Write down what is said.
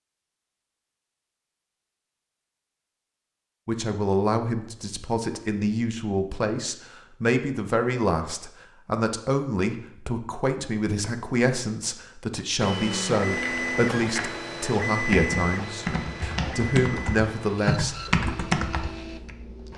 which I will allow him to deposit in the usual place, maybe the very last, and that only to acquaint me with his acquiescence that it shall be so, at least till happier times, to whom, nevertheless,